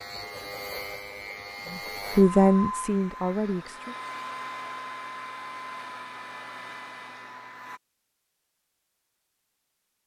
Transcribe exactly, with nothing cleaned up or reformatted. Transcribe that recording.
who then seemed already extreme.